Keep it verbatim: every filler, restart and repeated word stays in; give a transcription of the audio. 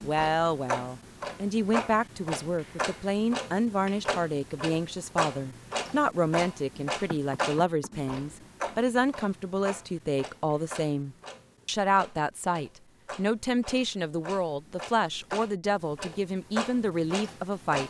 Well, well. And he went back to his work with the plain, unvarnished heartache of the anxious father. Not romantic and pretty like the lover's pangs, but as uncomfortable as toothache all the same. Shut out that sight. No temptation of the world, the flesh, or the devil to give him even the relief of a fight.